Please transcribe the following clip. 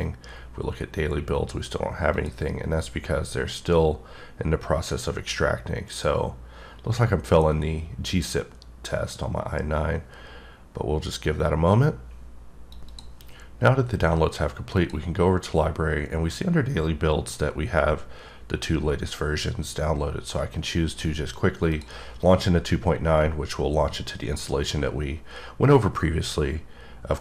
If we look at daily builds, we still don't have anything, and that's because they're still in the process of extracting. So looks like I'm failing the GSIP test on my i9, but we'll just give that a moment. Now that the downloads have complete, we can go over to library, and we see under daily builds that we have the 2 latest versions downloaded. So I can choose to just quickly launch into 2.9, which will launch into the installation that we went over previously. Of